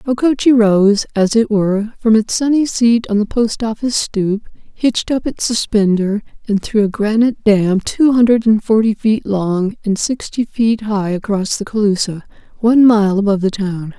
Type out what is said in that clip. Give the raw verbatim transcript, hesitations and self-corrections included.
Okochi rose, as it were, from its sunny seat on the post office stoop, hitched up its suspender, and threw a granite dam two hundred forty feet long and sixty feet high across the Colusa, one mile above the town.